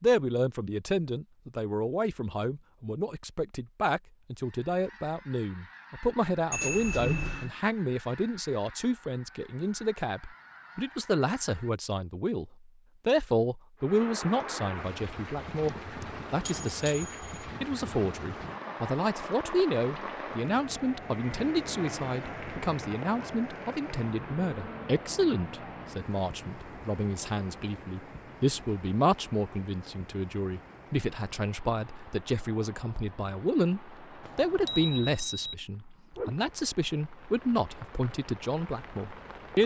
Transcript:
There we learned from the attendant that they were away from home and were not expected back until today at about noon. I put my head out of the window and hang me if I didn't see our two friends getting into the cab. But it was the latter who had signed the will. Therefore, the will was not signed by Geoffrey Blackmore. That is to say, it was a forgery. By the light of what we know, the announcement of intended suicide becomes the announcement of intended murder. Excellent, said Marchant, rubbing his hands gleefully. This will be much more convincing to a jury. And if it had transpired that Geoffrey was accompanied by a woman, there would have been less suspicion, and that suspicion would not have pointed to John Blackmore.